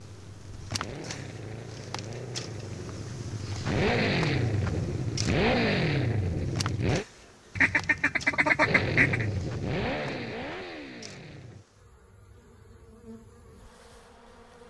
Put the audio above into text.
(no speech)